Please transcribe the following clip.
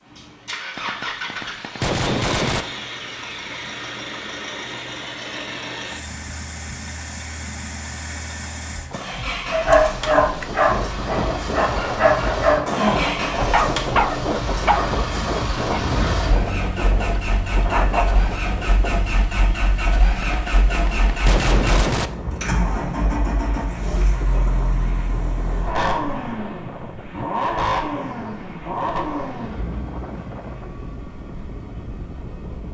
(no speech)